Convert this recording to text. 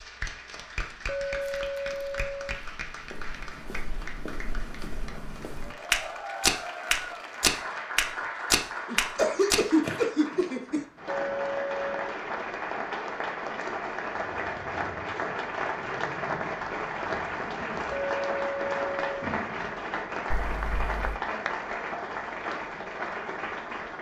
(no speech)